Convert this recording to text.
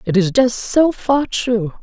It is just so far true.